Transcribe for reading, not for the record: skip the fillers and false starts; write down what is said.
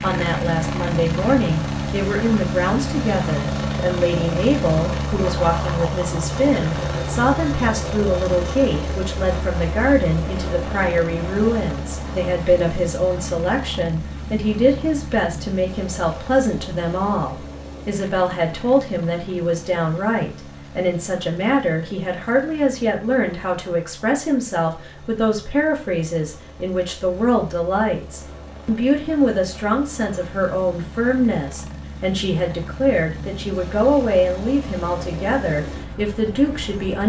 On that last Monday morning, they were in the grounds together, and Lady Mabel, who was walking with Mrs. Finn, saw them pass through a little gate which led from the garden into the priory ruins. They had been of his own selection, and he did his best to make himself pleasant to them all. Isabel had told him that he was downright, and in such a matter he had hardly as yet learned how to express himself with those paraphrases in which the world delights. Imbued him with a strong sense of her own firmness, and she had declared that she would go away and leave him altogether if the Duke should be